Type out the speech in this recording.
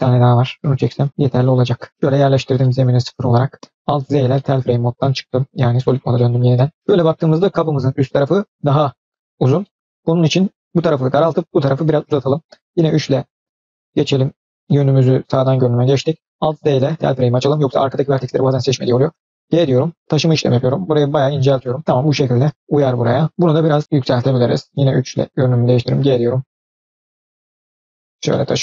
tane daha var. Bunu çeksem yeterli olacak. Şöyle yerleştirdim zemine 0 olarak. Alt Z ile Telframe moddan çıktım. Yani Solid moda döndüm yeniden. Böyle baktığımızda kabımızın üst tarafı daha uzun. Bunun için bu tarafı daraltıp bu tarafı biraz uzatalım. Yine 3 ile geçelim. Yönümüzü sağdan görünüme geçtik. Alt Z ile Telframe açalım. Yoksa arkadaki vertexleri bazen seçmediği oluyor. G diyorum. Taşıma işlemi yapıyorum. Burayı bayağı inceltiyorum. Tamam, bu şekilde uyar buraya. Bunu da biraz yükseltebiliriz. Yine 3 ile görünümü değiştiriyorum. G diyorum. Şöyle taşıyorum.